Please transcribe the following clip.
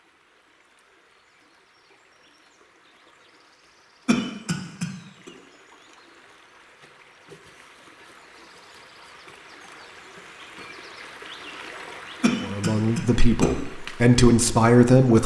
Among the people, and to inspire them with